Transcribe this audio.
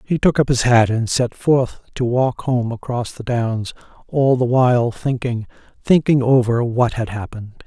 He took up his hat and set forth to walk home across the downs, all the while thinking over what had happened.